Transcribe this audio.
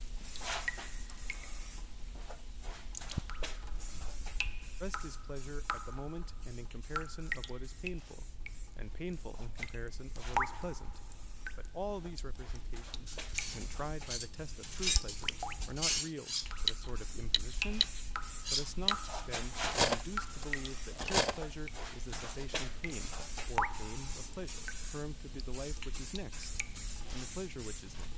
Rest is pleasure at the moment and in comparison of what is painful, and painful in comparison of what is pleasant. But all these representations, when tried by the test of true pleasure, are not real, but a sort of imposition. Let us not, then, be induced to believe that true pleasure is the cessation of pain, or pain of pleasure, termed to be the life which is next, and the pleasure which is next.